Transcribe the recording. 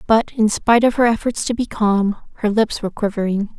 But in spite of her efforts to be calm, her lips were quivering.